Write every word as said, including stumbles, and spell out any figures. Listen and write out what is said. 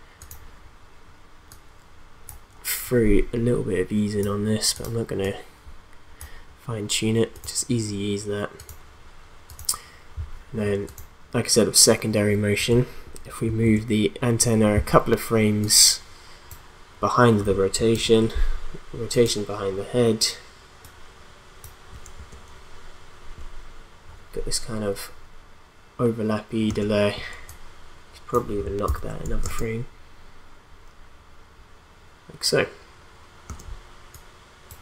throw a little bit of ease in on this, but I'm not going to fine tune it, just easy ease that. And then, like I said, with secondary motion, if we move the antenna a couple of frames behind the rotation, rotation behind the head, get this kind of overlappy delay. Probably even lock that another frame, like so.